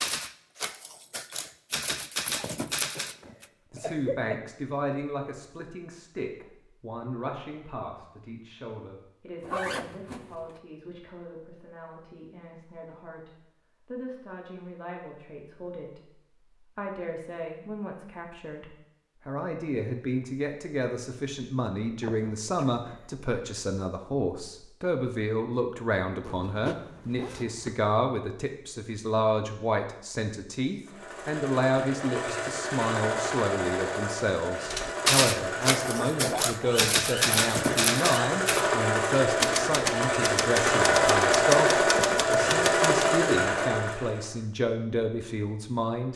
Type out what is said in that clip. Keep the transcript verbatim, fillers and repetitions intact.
Two banks dividing like a splitting stick, one rushing past at each shoulder. It is art and different qualities which colour the personality and ensnare the heart. The nostalgic and reliable traits hold it, I dare say, when once captured. Her idea had been to get together sufficient money during the summer to purchase another horse. D'Urberville looked round upon her, nipped his cigar with the tips of his large white centre teeth, and allowed his lips to smile slowly at themselves. However, as the moment for the girls setting out drew nigh, when the first excitement of the dresses passed off, a slight misgiving found place in Joan Durbeyfield's mind.